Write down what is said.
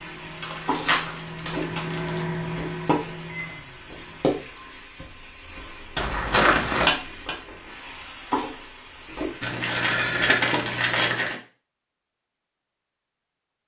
(no speech)